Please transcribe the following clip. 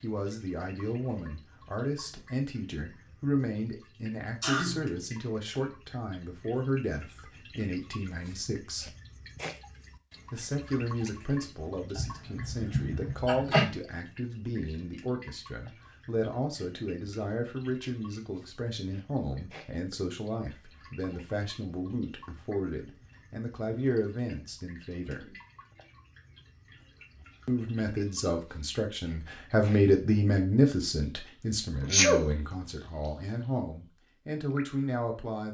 He was the ideal woman, artist, and teacher who remained in active service until a short time before her death in 1896. The secular music principle of the 16th century that called into active being the orchestra led also to a desire for richer musical expression in home and social life than the fashionable lute afforded, and the clavier advanced in favor. Improved methods of construction have made it the magnificent instrument we know in concert hall and home, and to which we now apply